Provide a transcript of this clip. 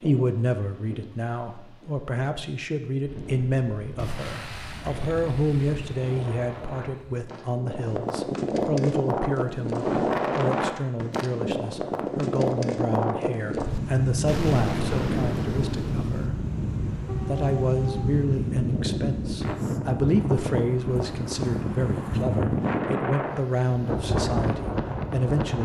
You would never read it now, or perhaps you should read it in memory of her whom yesterday he had parted with on the hills, her little Puritan look, her external girlishness, her golden brown hair, and the sudden laugh so characteristic of her. That I was merely an expense. I believe the phrase was considered very clever. It went the round of society, and eventually